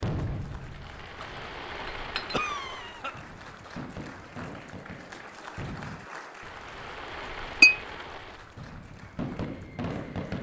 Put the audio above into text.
(no speech)